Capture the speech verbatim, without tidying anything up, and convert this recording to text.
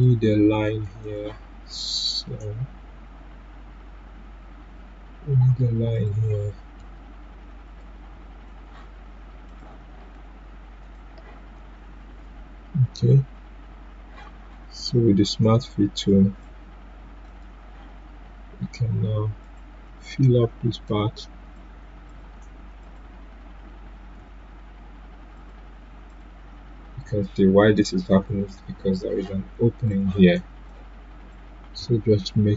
the line here, so we need the line here. Okay, so with the Smart Fit tool, we can now fill up this part. Because the why this is happening is because there is an opening here, so just make